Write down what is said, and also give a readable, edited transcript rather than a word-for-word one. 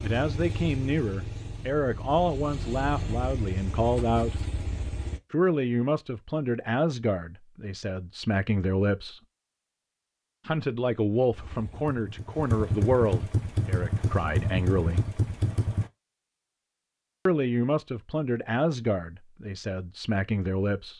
But as they came nearer, Eric all at once laughed loudly and called out, "Surely you must have plundered Asgard," they said, smacking their lips. "Hunted like a wolf from corner to corner of the world," Eric cried angrily. "Surely you must have plundered Asgard," they said, smacking their lips.